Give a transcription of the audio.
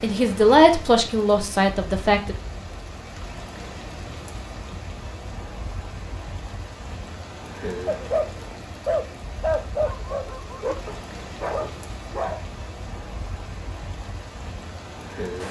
In his delight, Ploshkin lost sight of the fact that